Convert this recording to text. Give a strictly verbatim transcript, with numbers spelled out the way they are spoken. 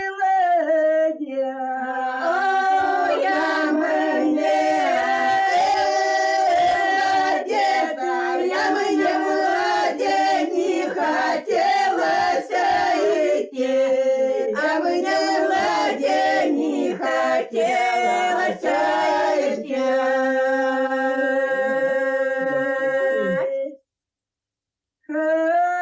(no speech)